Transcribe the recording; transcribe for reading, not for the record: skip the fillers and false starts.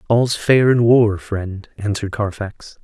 "All's fair in war, friend," answered Carfax.